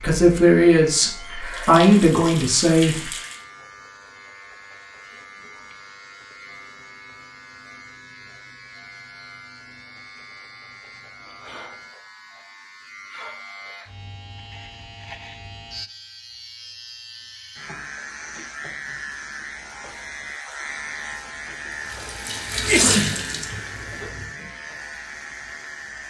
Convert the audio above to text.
Because if there is, I'm either going to say,